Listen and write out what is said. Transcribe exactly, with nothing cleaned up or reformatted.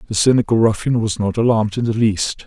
The cynical ruffian was not alarmed in the least.